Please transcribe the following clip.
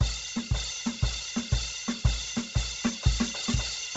(no speech)